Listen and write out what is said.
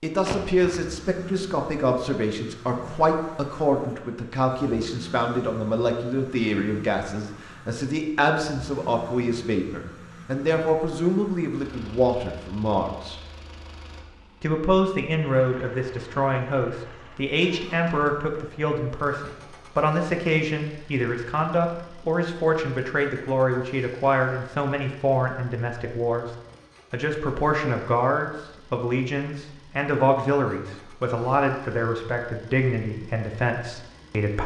It thus appears that spectroscopic observations are quite accordant with the calculations founded on the molecular theory of gases as to the absence of aqueous vapor, and therefore presumably of liquid water from Mars. To oppose the inroad of this destroying host, the aged emperor took the field in person, but on this occasion either his conduct or his fortune betrayed the glory which he had acquired in so many foreign and domestic wars. A just proportion of guards, of legions, and of auxiliaries was allotted for their respective dignity and defense.